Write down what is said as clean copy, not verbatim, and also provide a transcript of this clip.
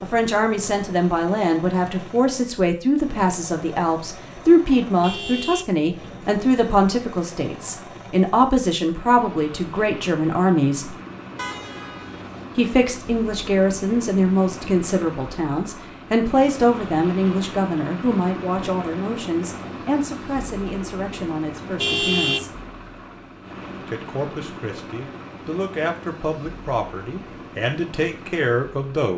The French army sent to them by land would have to force its way through the passes of the Alps, through Piedmont, through Tuscany, and through the Pontifical States, in opposition probably to great German armies. He fixed English garrisons in their most considerable towns, and placed over them an English governor who might watch all their motions and suppress any insurrection on its first appearance. At Corpus Christi, to look after public property, and to take care of those